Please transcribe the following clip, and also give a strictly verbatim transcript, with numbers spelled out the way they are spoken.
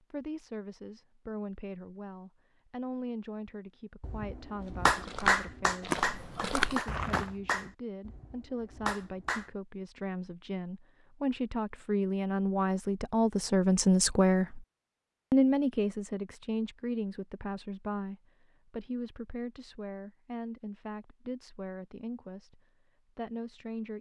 For these services, Berwin paid her well, and only enjoined her to keep a quiet tongue about his private affairs, which Missus Petty usually did, until excited by two copious drams of gin, when she talked freely and unwisely to all the servants in the square, and in many cases had exchanged greetings with the passers-by. But he was prepared to swear, and, in fact, did swear at the inquest, that no stranger